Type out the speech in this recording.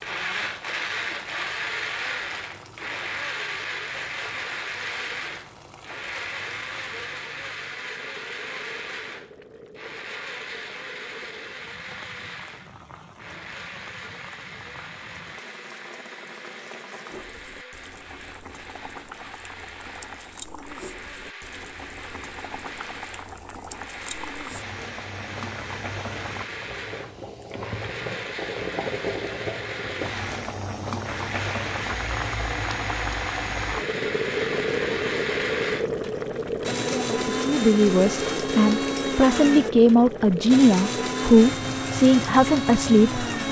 Believers, and presently came out a Genia who, seeing Hassan asleep,